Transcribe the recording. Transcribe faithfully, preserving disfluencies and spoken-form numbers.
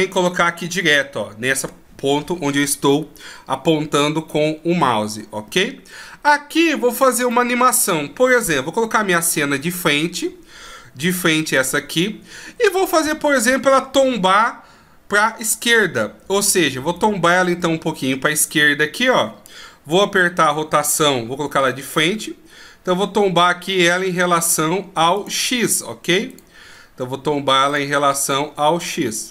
E colocar aqui direto, ó, nessa ponto onde eu estou apontando com o mouse, ok? Aqui vou fazer uma animação, por exemplo, vou colocar minha cena de frente, de frente essa aqui, e vou fazer, por exemplo, ela tombar para a esquerda, ou seja, vou tombar ela então um pouquinho para a esquerda aqui, ó. Vou apertar a rotação, vou colocar ela de frente, então vou tombar aqui ela em relação ao X, ok? Então vou tombar ela em relação ao X.